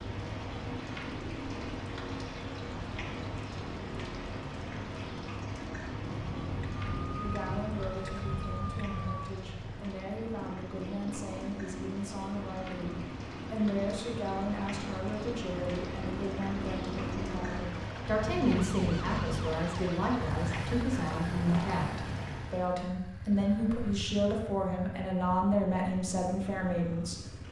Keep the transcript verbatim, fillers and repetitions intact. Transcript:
Galen rose and became king in Iptich, and there he found a good man saying his even song of Our Lady. And there Sir Gawain asked Harlow to charity, and the good man granted it from Harlow. D'Artagnan, seeing Athos rise, did likewise, took his arm from the cat. Failed him, and then he put his shield afore him, and anon there met him seven fair maidens.